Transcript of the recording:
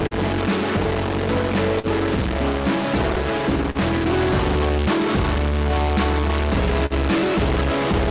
(no speech)